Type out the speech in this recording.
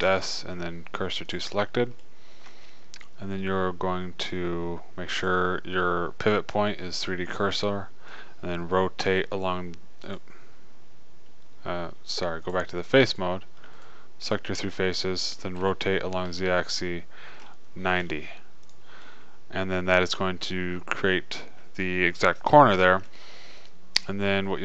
S and then cursor to selected. And then you're going to make sure your pivot point is 3D cursor, and then rotate along. Go back to the face mode. Select your 3 faces, then rotate along the z-axis 90. And then that is going to create the exact corner there. And then what